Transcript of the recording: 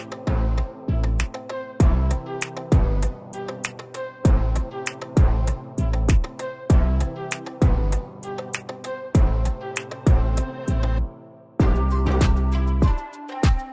(no speech)